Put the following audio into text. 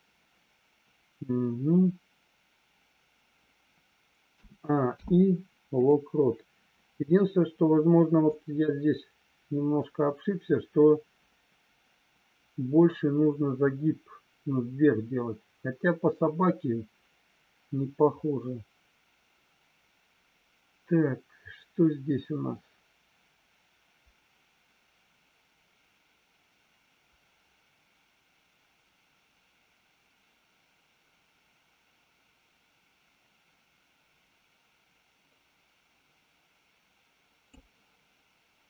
Угу. И локрот. Единственное, что возможно, вот я здесь немножко обшибся, что больше нужно загиб вверх делать. Хотя по собаке не похоже. Так, что здесь у нас?